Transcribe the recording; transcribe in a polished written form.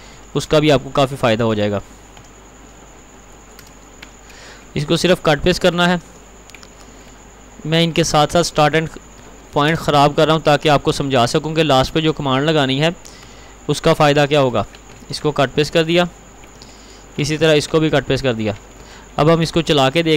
उसका भी आपको काफ़ी फ़ायदा हो जाएगा। इसको सिर्फ कट पेस्ट करना है। मैं इनके साथ साथ स्टार्ट एंड पॉइंट ख़राब कर रहा हूँ ताकि आपको समझा सकूँ कि लास्ट पे जो कमांड लगानी है उसका फ़ायदा क्या होगा। इसको कट पेस्ट कर दिया, इसी तरह इसको भी कट पेस्ट कर दिया। अब हम इसको चला के